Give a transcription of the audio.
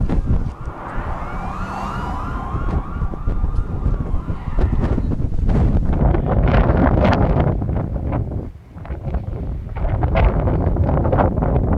(no speech)